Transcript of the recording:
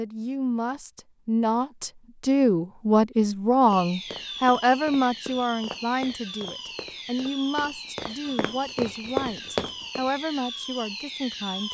You must not do what is wrong, however much you are inclined to do it, and you must do what is right, however much you are disinclined